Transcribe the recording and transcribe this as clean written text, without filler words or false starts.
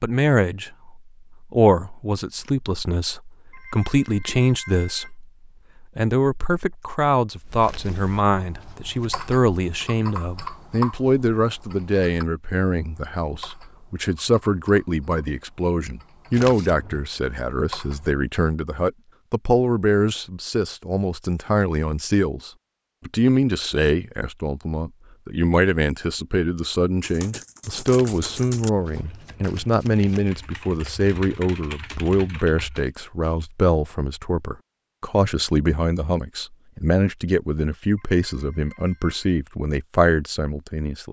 But marriage, or was it sleeplessness, completely changed this, and there were perfect crowds of thoughts in her mind that she was thoroughly ashamed of. They employed the rest of the day in repairing the house, which had suffered greatly by the explosion. "You know, Doctor," said Hatteras, as they returned to the hut, "the polar bears subsist almost entirely on seals." "But do you mean to say," asked Altamont, "that you might have anticipated the sudden change?" The stove was soon roaring, and it was not many minutes before the savory odor of broiled bear steaks roused Bell from his torpor. Cautiously behind the hummocks, and managed to get within a few paces of him unperceived when they fired simultaneously.